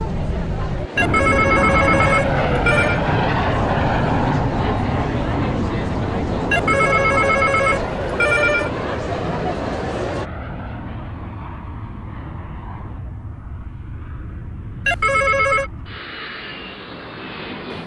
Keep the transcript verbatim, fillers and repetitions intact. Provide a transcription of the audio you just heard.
(no speech)